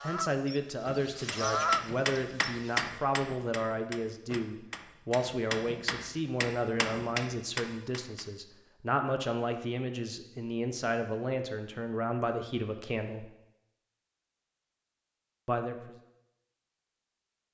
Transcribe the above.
Hence I leave it to others to judge whether it be not probable that our ideas do, whilst we are awake, succeed one another in our minds at certain distances, not much unlike the images in the inside of a lantern turned round by the heat of a candle. By their